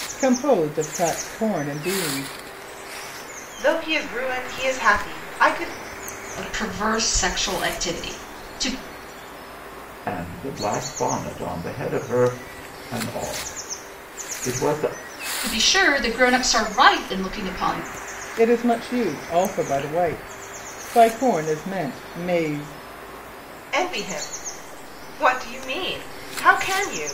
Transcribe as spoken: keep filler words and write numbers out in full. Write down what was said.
composed of corn and beans. Though he is ruined, he is happy. I could... A perverse sexual activity. To... And the black bonnet on the head of her, and all. It was the... To be sure, the grown-ups are right in looking upon it. It is much used, also by the whites. By corn is meant maize. Envy him. What do you mean? How can you?